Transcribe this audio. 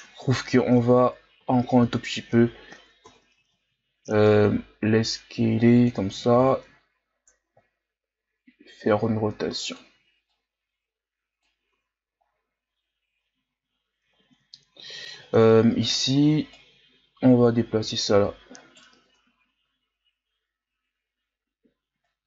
Je trouve qu'on va encore un tout petit peu l'escaler comme ça, faire une rotation. Ici on va déplacer ça là.